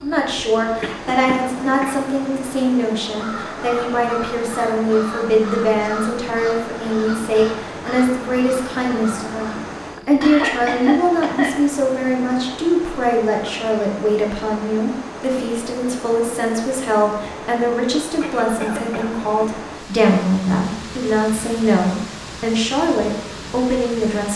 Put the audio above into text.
I'm not sure that it's not something with the same notion that he might appear suddenly and forbid the banns entirely for Amy's sake and as the greatest kindness to her. And dear Charlie, you will not miss me so very much. Do pray let Charlotte wait upon you. The feast in its fullest sense was held, and the richest of blessings had been called. Damn that, did not say no. And Charlotte, opening the dress